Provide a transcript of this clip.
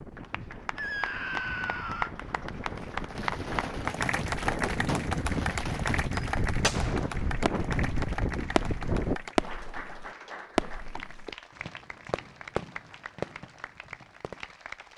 (no speech)